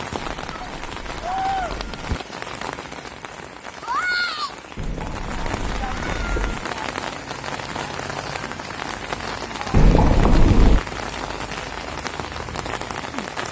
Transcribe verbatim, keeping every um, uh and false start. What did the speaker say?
(no speech)